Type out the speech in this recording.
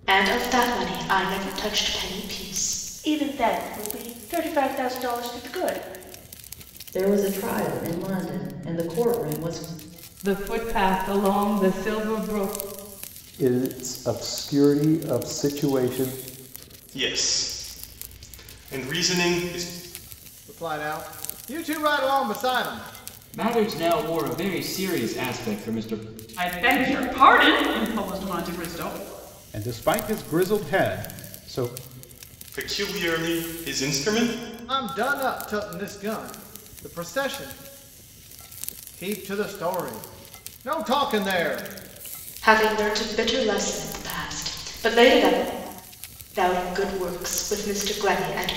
And of that money, I never touched a penny piece. Even then, will be $35,000 to the good. There was a trial in London, and the courtroom was the footpath along the Silver Brook. Its obscurity of situation. Yes. And reasoning is... Reply now. You two ride along beside him. Matters now wore a very serious aspect for Mr. I beg your pardon, imposed Monte Cristo. And despite his grizzled head, so peculiarly his instrument? I'm done up tilting this gun. The procession. Keep to the story. No talking there. Having learned a bitter lesson in the past, but laid it up, vowing good works with Mr. Glennie and